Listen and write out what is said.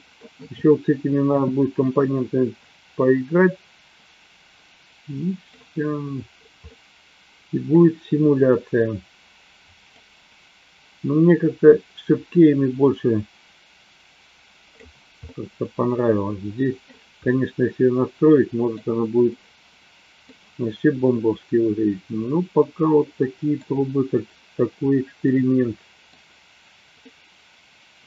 Еще с этими надо будет компонентами поиграть. И будет симуляция. Но мне как-то с шипкеями больше как-то понравилось. Здесь, конечно, если настроить, может она будет вообще бомбовски выглядеть. Но пока вот такие пробы, такой эксперимент.